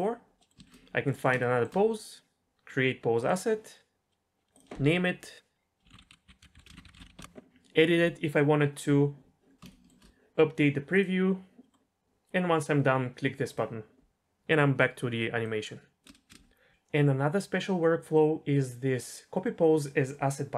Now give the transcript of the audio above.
I can find another pose, create pose asset, name it, edit it if I wanted to, update the preview, and once I'm done, click this button, and I'm back to the animation. And another special workflow is this copy pose as asset button.